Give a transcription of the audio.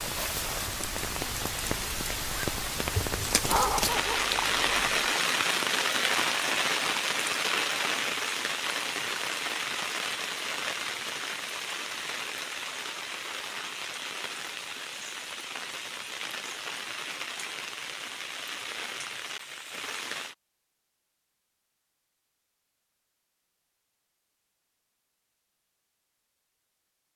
(no speech)